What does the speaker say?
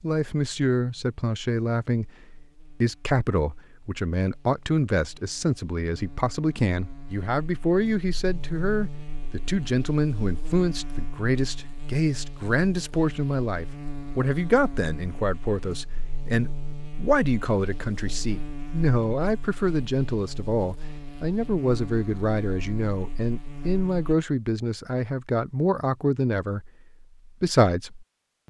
"Life, monsieur," said Planchet, laughing, "is capital, which a man ought to invest as sensibly as he possibly can." "You have before you," he said to her, "the two gentlemen who influenced the greatest, gayest, grandest portion of my life." "What have you got, then?" inquired Porthos. "And why do you call it a country seat?" "No, I prefer the gentlest of all. I never was a very good rider, as you know, and in my grocery business I have got more awkward than ever. Besides,